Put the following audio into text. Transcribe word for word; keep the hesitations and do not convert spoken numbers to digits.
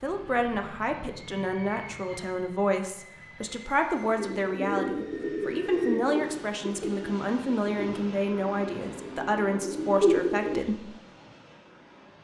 Philip read in a high-pitched and unnatural tone of voice, which deprived the words of their reality, for even familiar expressions can become unfamiliar and convey no ideas if the utterance is forced or affected.